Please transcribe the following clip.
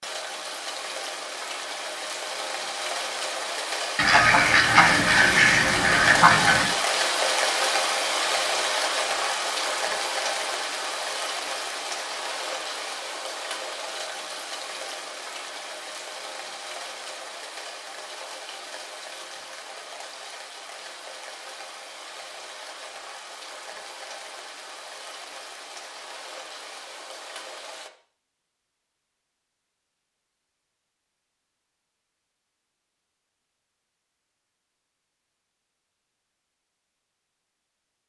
(no speech)